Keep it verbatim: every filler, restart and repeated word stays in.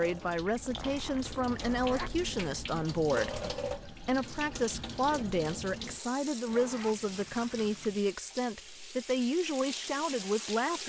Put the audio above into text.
by recitations from an elocutionist on board. And a practiced clog dancer excited the risibles of the company to the extent that they usually shouted with laughter.